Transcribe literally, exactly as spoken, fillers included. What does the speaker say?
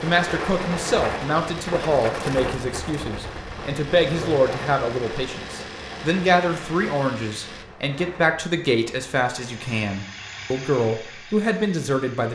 The master cook himself mounted to the hall to make his excuses, and to beg his lord to have a little patience. Then gather three oranges, and get back to the gate as fast as you can. The little girl, who had been deserted by the